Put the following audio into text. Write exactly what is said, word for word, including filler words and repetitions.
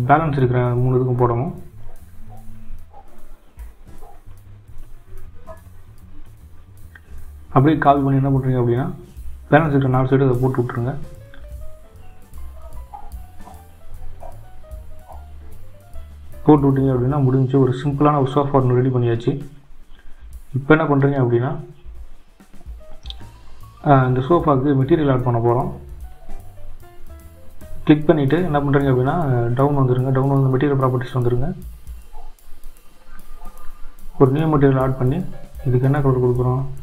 Balance இருக்கிற மூணு இதுக்கும் போடணும். அப்படியே காப்பி பண்ணி என்ன பண்ணுறீங்க அப்படின்னா பேலன்ஸ் இருக்கிற நாலு சைடு அதை போட்டு விட்ருங்க. போட்டு விட்டீங்க அப்படின்னா முடிஞ்சு ஒரு சிம்பிளான ஒரு சோஃபா ஒன்று ரெடி பண்ணியாச்சு. இப்போ என்ன பண்ணுறீங்க அப்படின்னா இந்த சோஃபாவுக்கு மெட்டீரியல் ஆட் பண்ண போகிறோம். கிளிக் பண்ணிவிட்டு என்ன பண்ணுறீங்க அப்படின்னா டவுன் வந்துடுங்க. டவுன் வந்து மெட்டீரியல் ப்ராப்பர்ட்டிஸ் வந்துடுங்க. ஒரு நியூ மெட்டீரியல் ஆட் பண்ணி இதுக்கு என்ன கலர் கொடுக்குறோம்,